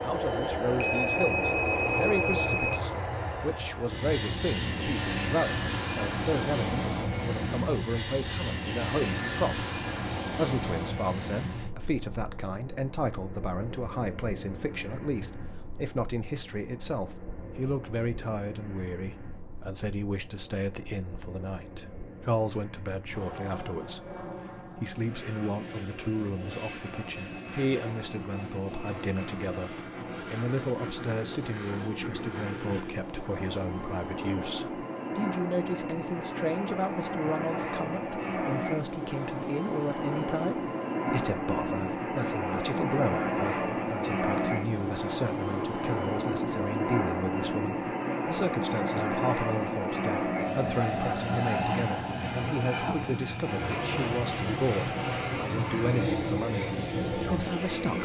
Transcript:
out of which rose these hills, very precipitous, which was a very good thing for the people in the valley, else those elephants would have come over and played havoc with their homes and crops. Pleasant father said, a feat of that kind entitled the Baron to a high place in fiction at least, if not in history itself. He looked very tired and weary, and said he wished to stay at the inn for the night. Charles went to bed shortly afterwards. He sleeps in one of the 2 rooms off the kitchen. He and Mr. Glenthorpe had dinner together in the little upstairs sitting room which Mr. Glenthorpe kept for his own private use. Did you notice anything strange about Mr. Ronald's conduct when first he came to the inn, or at any time? It's a bother. Nothing much. It'll blow over, answered Pratt, who knew that a certain amount of candour was necessary in dealing with this woman. The circumstances of Harper Mellethorpe's death had thrown Pratt and the maid together, and he had quickly discovered that she was to be bought, and would do anything for money. "Oh, so the stock